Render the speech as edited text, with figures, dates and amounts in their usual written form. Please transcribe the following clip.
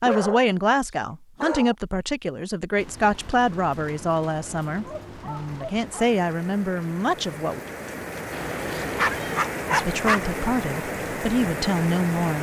I was away in Glasgow, hunting up the particulars of the great Scotch plaid robberies all last summer, and I can't say I remember much of what... His betrothed had parted, but he would tell no more.